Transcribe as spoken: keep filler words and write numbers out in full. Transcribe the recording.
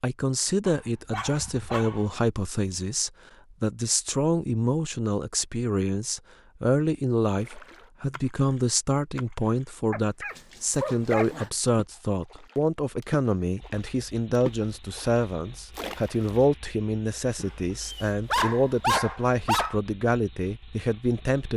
I consider it a justifiable hypothesis that the strong emotional experience early in life had become the starting point for that secondary absurd thought. Want of economy and his indulgence to servants had involved him in necessities, and in order to supply his prodigality he had been tempted